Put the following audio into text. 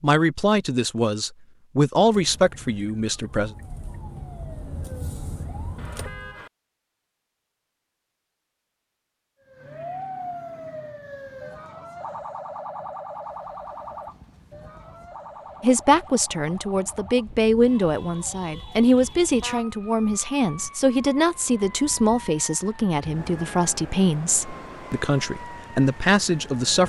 My reply to this was, "With all respect for you, Mr. President." His back was turned towards the big bay window at one side, and he was busy trying to warm his hands, so he did not see the two small faces looking at him through the frosty panes. The country and the passage of the suffrage